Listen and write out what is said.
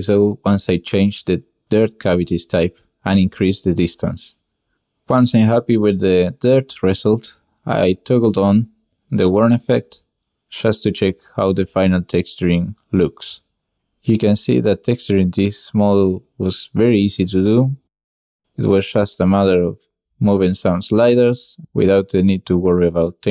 So once I change the dirt cavities type and increase the distance. Once I'm happy with the dirt result, I toggled on the worn effect just to check how the final texturing looks. You can see that texturing this model was very easy to do. It was just a matter of moving some sliders without the need to worry about